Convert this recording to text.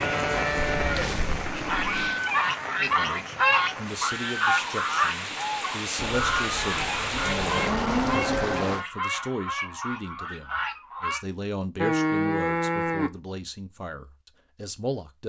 They emerge from the city of destruction to the celestial city, and Melina, because of her love for the story she was reading to them, as they lay on bearskin rugs before the blazing fire, as Moloch